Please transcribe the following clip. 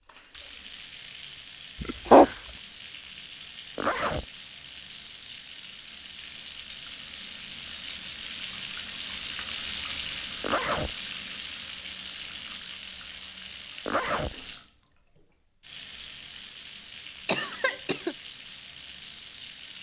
(no speech)